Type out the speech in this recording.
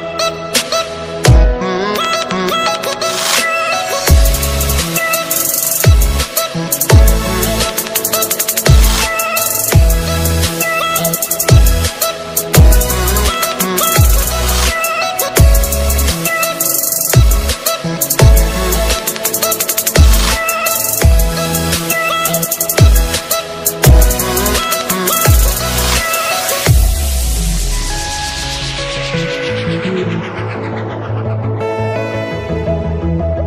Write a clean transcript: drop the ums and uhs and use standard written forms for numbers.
(no speech)